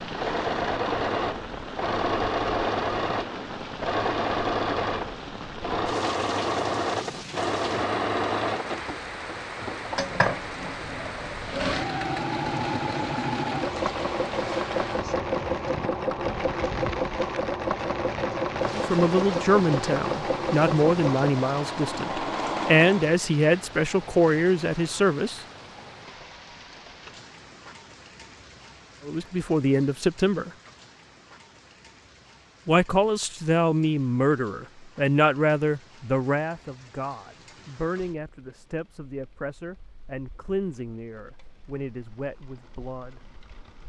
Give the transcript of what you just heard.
From a little German town, not more than 90 miles distant, and as he had special couriers at his service, it was before the end of September. Why callest thou me murderer, and not rather the wrath of God, burning after the steps of the oppressor, and cleansing the earth when it is wet with blood?